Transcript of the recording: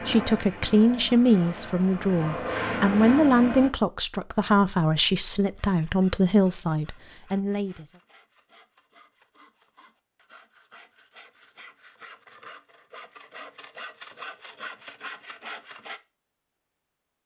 She took a clean chemise from the drawer, and when the landing clock struck the half-hour, she slipped out onto the hillside and laid it.